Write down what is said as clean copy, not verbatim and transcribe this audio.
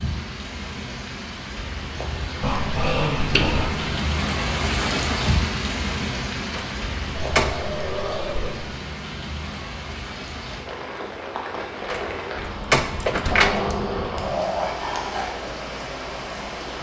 (no speech)